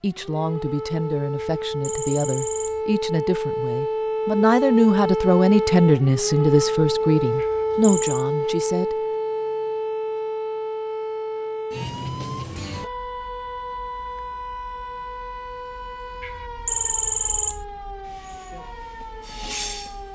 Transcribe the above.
Each longed to be tender and affectionate to the other, each in a different way, but neither knew how to throw any tenderness into this first greeting. "No, John," she said.